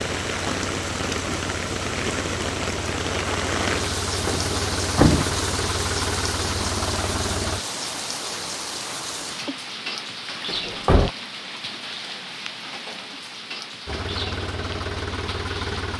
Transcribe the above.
(no speech)